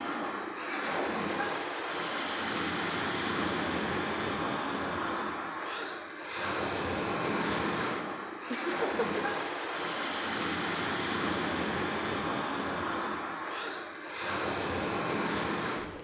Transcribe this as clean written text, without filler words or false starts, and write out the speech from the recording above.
(no speech)